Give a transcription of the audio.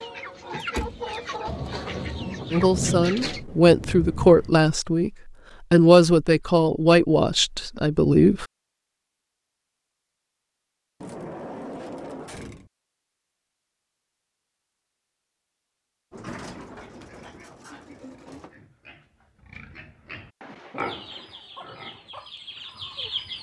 Engel's son went through the court last week and was what they call whitewashed, I believe.